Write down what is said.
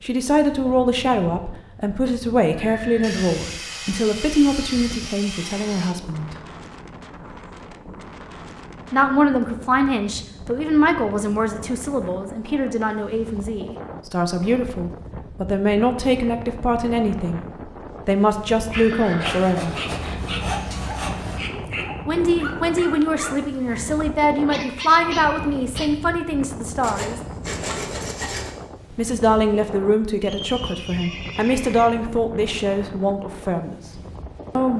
She decided to roll the shadow up and put it away carefully in a drawer, until a fitting opportunity came for telling her husband. Not one of them could fly an inch, though even Michael was in words of 2 syllables, and Peter did not know A from Z. Stars are beautiful, but they may not take an active part in anything. They must just look on forever. Wendy, when you are sleeping in your silly bed, you might be flying about with me, saying funny things to the stars. Mrs. Darling left the room to get a chocolate for him, and Mr. Darling thought this showed want of firmness. Oh,